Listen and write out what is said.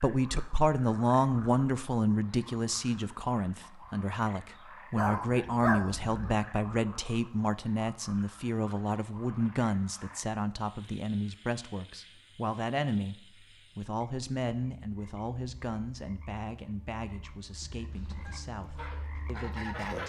But we took part in the long, wonderful, and ridiculous siege of Corinth under Halleck, when our great army was held back by red tape, martinets, and the fear of a lot of wooden guns that sat on top of the enemy's breastworks, while that enemy, with all his men and with all his guns and baggage, was escaping to the south, vividly back